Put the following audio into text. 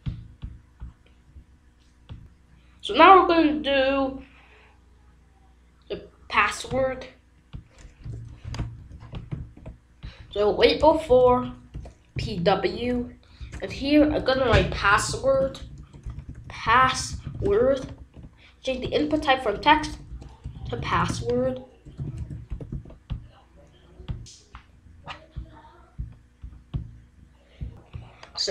So now we're going to do the password. So 804 PW, and here I'm gonna write password. Change the input type from text to password.